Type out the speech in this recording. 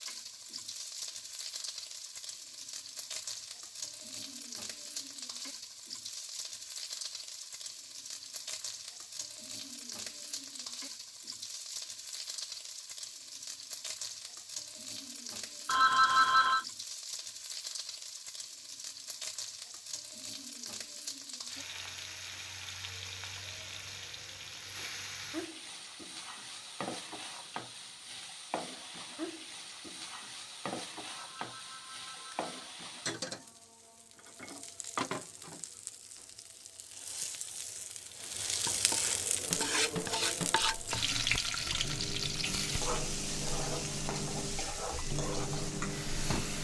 (no speech)